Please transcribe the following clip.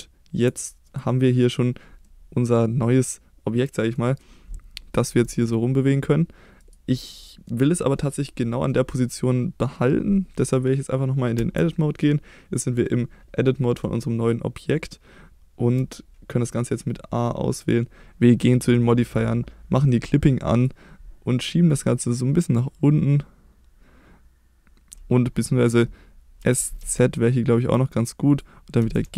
jetzt haben wir hier schon unser neues Objekt, sage ich mal, das wir jetzt hier so rumbewegen können. Ich will es aber tatsächlich genau an der Position behalten, deshalb werde ich jetzt einfach nochmal in den Edit-Mode gehen. Jetzt sind wir im Edit-Mode von unserem neuen Objekt und können das Ganze jetzt mit A auswählen. Wir gehen zu den Modifiern, machen die Clipping an und schieben das Ganze so ein bisschen nach unten. Und beziehungsweise SZ wäre hier, glaube ich, auch noch ganz gut. Und dann wieder